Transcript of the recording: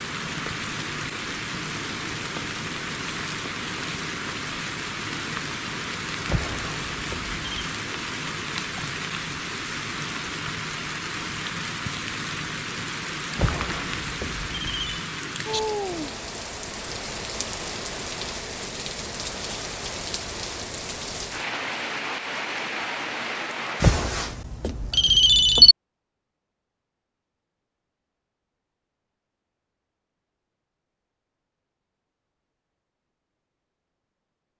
(no speech)